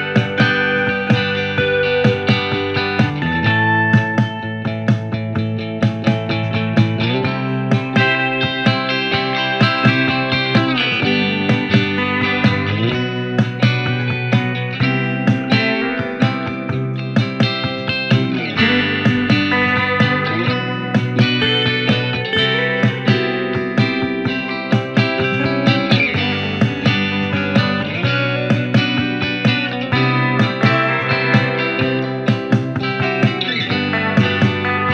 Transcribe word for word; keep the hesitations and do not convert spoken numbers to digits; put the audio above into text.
(no speech)